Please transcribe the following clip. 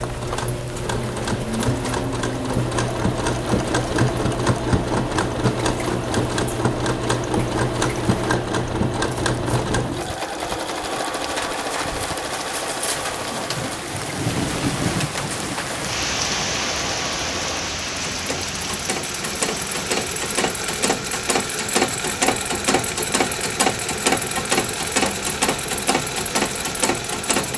(no speech)